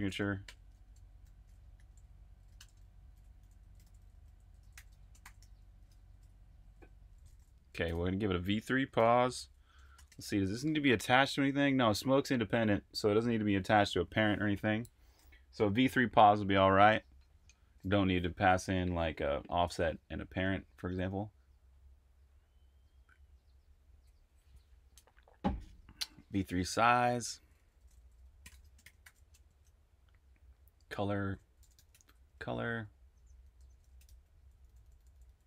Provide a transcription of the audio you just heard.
future. Okay, we're going to give it a V3 pause. Let's see, does this need to be attached to anything? No, smoke's independent, so it doesn't need to be attached to a parent or anything. So a V3 pause will be all right. Don't need to pass in like a offset and a parent, for example. V3 size. Color.